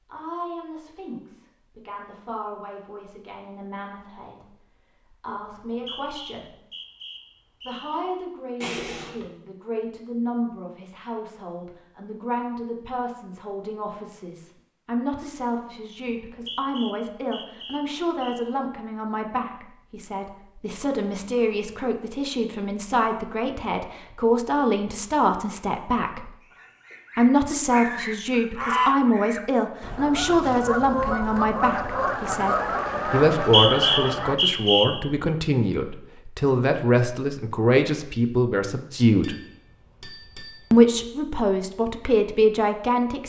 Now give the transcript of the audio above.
"I am the Sphinx," began the far away voice again in the mammoth head. "Ask me a question." "The higher the grade of the king, the greater the number of his household, and the grander the persons holding offices. I'm not as selfish as you, because I'm always ill, and I'm sure there is a lump coming on my back," he said. This sudden mysterious croak that issued from inside the great head caused Arline to start and step back. "I'm not as selfish as you, because I'm always ill, and I'm sure there is a lump coming on my back," he said. He left orders for the Scottish war to be continued, till that restless and courageous people were subdued, which reposed what appeared to be a gigantic